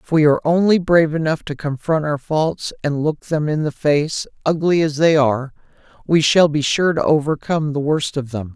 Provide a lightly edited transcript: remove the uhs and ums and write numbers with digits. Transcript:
If we are only brave enough to confront our faults and look them in the face, ugly as they are, we shall be sure to overcome the worst of them.